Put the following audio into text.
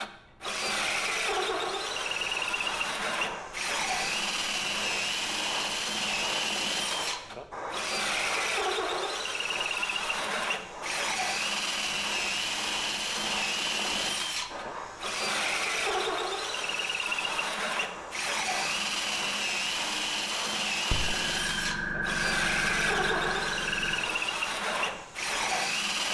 (no speech)